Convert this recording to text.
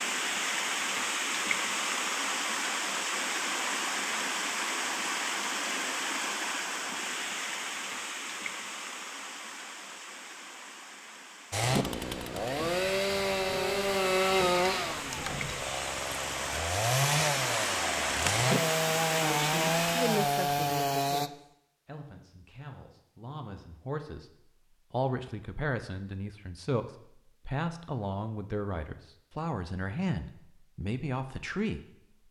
Elephants and camels, llamas and horses, all richly caparisoned in eastern silks, passed along with their riders. Flowers in her hand, maybe off the tree.